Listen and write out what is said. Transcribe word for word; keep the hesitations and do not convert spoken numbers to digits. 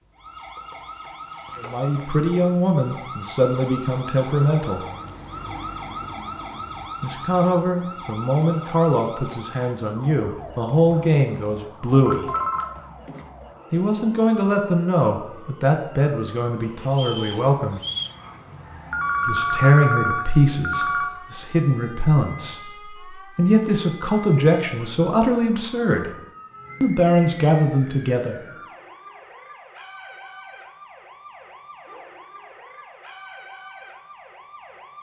A mighty pretty young woman and suddenly become temperamental. Miss Conover, the moment Karloff puts his hands on you, the whole game goes bluey. He wasn't going to let them know that that bed was going to be tolerably welcome. It was tearing her to pieces, this hidden repellence. And yet this occult objection was so utterly absurd. The barons gathered them together.